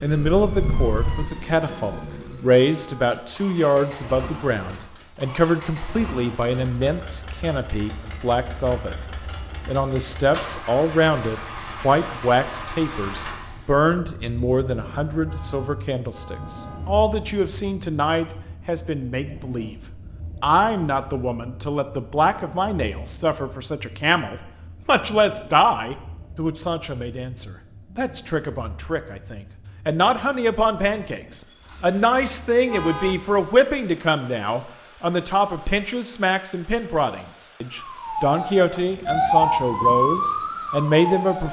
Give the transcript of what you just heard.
In the middle of the court was a catafalque, raised about 2 yards above the ground, and covered completely by an immense canopy of black velvet, and on the steps all round it white wax tapers burned in more than 100 silver candlesticks. All that you have seen tonight has been make-believe. I'm not the woman to let the black of my nails suffer for such a camel, much less die. To which Sancho made answer, "That's trick upon trick, I think, and not honey upon pancakes. A nice thing it would be for a whipping to come now, on the top of pinches, smacks, and pin proddings." Don Quixote and Sancho rose and made them a